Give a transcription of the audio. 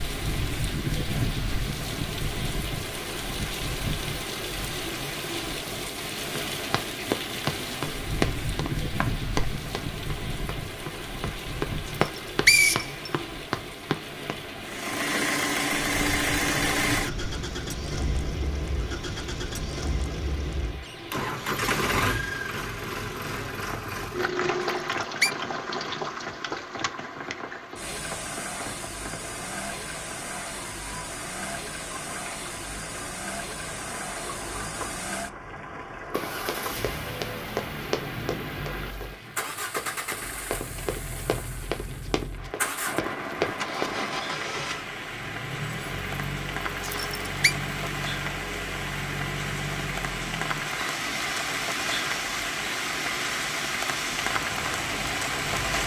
(no speech)